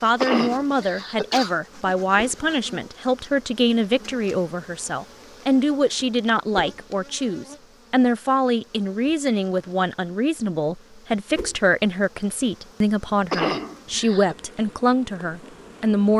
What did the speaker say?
father nor mother had ever, by wise punishment, helped her to gain a victory over herself, and do what she did not like or choose, and their folly in reasoning with one unreasonable had fixed her in her conceit. Upon her, she wept and clung to her, and the more